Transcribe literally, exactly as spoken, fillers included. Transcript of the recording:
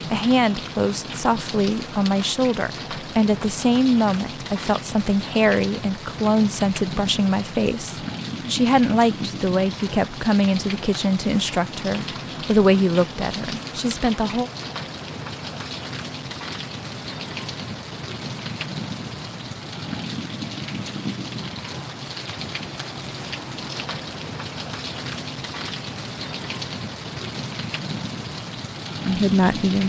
A hand closed softly on my shoulder, and at the same moment I felt something hairy and cologne-scented brushing my face. She hadn't liked the way he kept coming into the kitchen to instruct her, or the way he looked at her. She spent the whole I had not even